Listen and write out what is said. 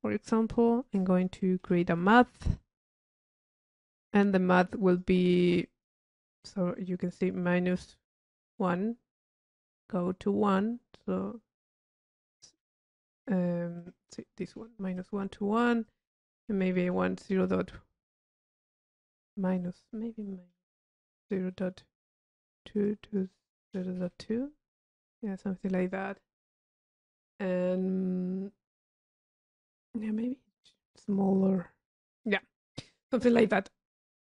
For example, I'm going to create a math, and the math will be, so you can see -1, go to 1, so see this one, -1 to 1, and maybe I want 0 dot minus, maybe -0.2 to 0.2, yeah, something like that. And yeah, maybe smaller, yeah, something like that.